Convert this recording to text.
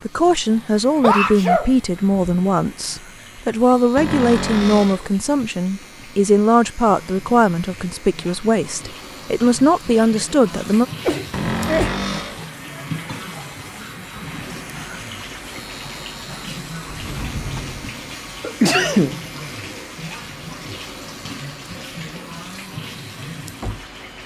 The caution has already been repeated more than once, that while the regulating norm of consumption is in large part the requirement of conspicuous waste, it must not be understood that the